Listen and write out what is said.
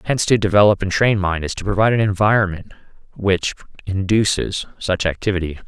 Hence, to develop and train mind is to provide an environment which induces such activity.